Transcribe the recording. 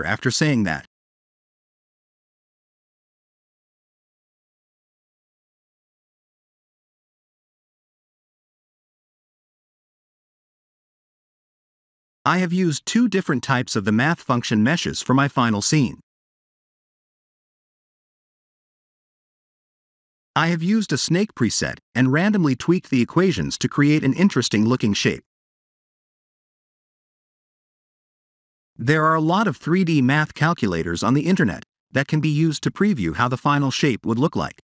after saying that. I have used 2 different types of the math function meshes for my final scene. I have used a snake preset and randomly tweaked the equations to create an interesting looking shape. There are a lot of 3D math calculators on the internet that can be used to preview how the final shape would look like.